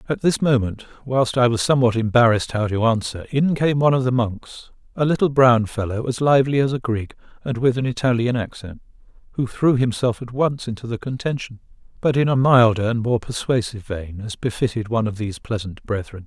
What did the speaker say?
At this moment, whilst I was somewhat embarrassed how to answer, in came one of the monks, a little brown fellow as lively as a Greek, and with an Italian accent, who threw himself at once into the contention, but in a milder and more persuasive vein, as befitted one of these pleasant brethren.